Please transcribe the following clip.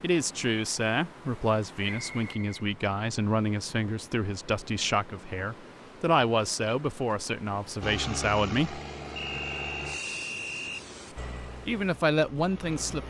"It is true, sir," replies Venus, winking his weak eyes and running his fingers through his dusty shock of hair, "that I was so before a certain observation soured me. Even if I let one thing slip